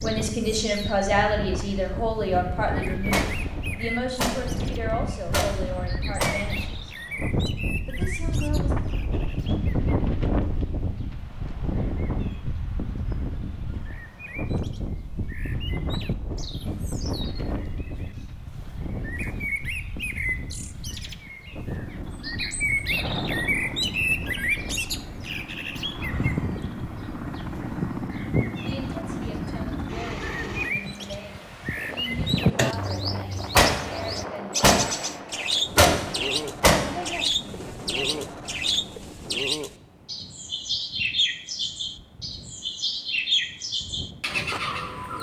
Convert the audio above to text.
When this condition of causality is either wholly or partly removed, the emotion towards Peter also wholly or in part vanishes. But this young girl was...